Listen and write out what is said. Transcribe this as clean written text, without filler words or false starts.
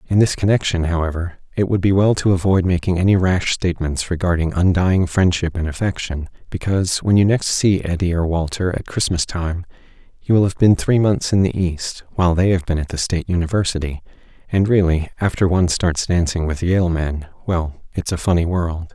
In this connection, however, it would be well to avoid making any rash statements regarding undying friendship and affection, because when you next see Eddie or Walter at Christmas time, you will have been 3 months in the East, while they have been at the State University, and really, after one starts dancing with Yale men, well, it's a funny world.